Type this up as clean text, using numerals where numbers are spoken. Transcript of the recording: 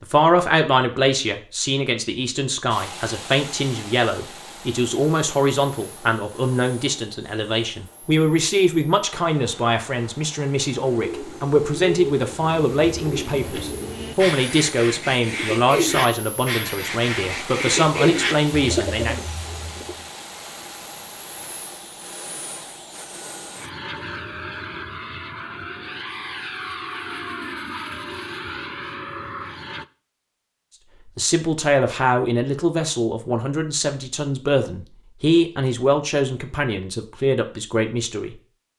The far-off outline of Glacier, seen against the eastern sky, has a faint tinge of yellow. It is almost horizontal and of unknown distance and elevation. We were received with much kindness by our friends Mr. and Mrs. Ulrich, and were presented with a file of late English papers. Formerly Disco was famed for the large size and abundance of its reindeer, but for some unexplained reason they now... The simple tale of how, in a little vessel of 170 tons burthen, he and his well-chosen companions have cleared up this great mystery.